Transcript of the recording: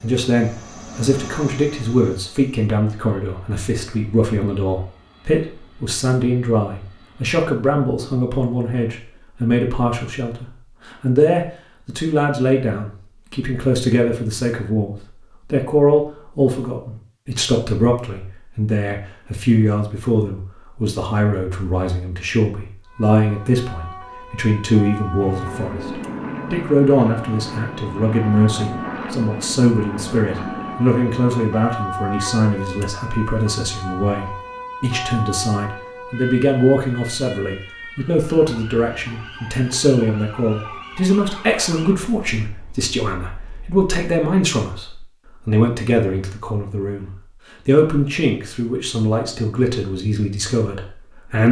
And just then, as if to contradict his words, feet came down the corridor and a fist beat roughly on the door. Pit was sandy and dry. A shock of brambles hung upon one hedge and made a partial shelter. And there the two lads lay down, keeping close together for the sake of warmth. Their quarrel all forgotten. It stopped abruptly, and there, a few yards before them, was the high road from Risingham to Shoreby, lying at this point between two even walls of forest. Dick rode on after this act of rugged mercy, somewhat sobered in spirit, and looking closely about him for any sign of his less happy predecessor in the way. Each turned aside, and they began walking off severally, with no thought of the direction, intent solely on their quarrel. "It is a most excellent good fortune, this Joanna. It will take their minds from us." And they went together into the corner of the room. The open chink through which some light still glittered was easily discovered,